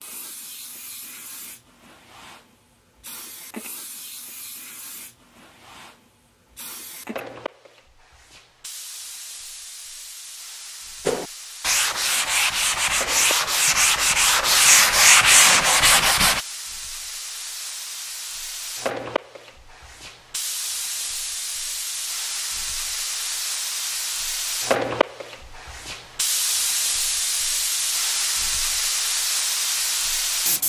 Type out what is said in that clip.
(no speech)